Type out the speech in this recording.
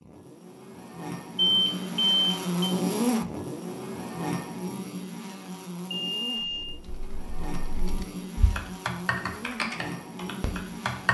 (no speech)